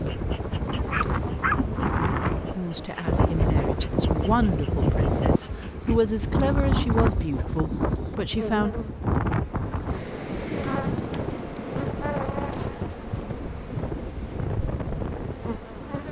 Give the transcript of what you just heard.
Who's to ask in marriage this wonderful princess, who was as clever as she was beautiful, but she found...